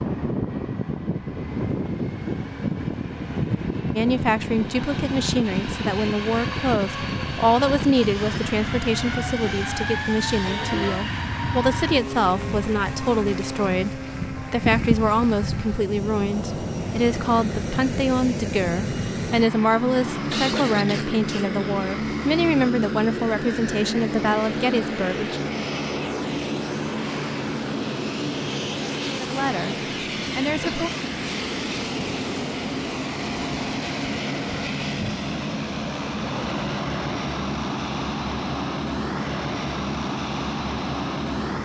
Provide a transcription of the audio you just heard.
Manufacturing duplicate machinery so that when the war closed, all that was needed was the transportation facilities to get the machinery to Lille. While the city itself was not totally destroyed, the factories were almost completely ruined. It is called the Panthéon de Guerre, and is a marvelous cycloramic painting of the war. Many remember the wonderful representation of the Battle of Gettysburg, which ladder, and there's a book.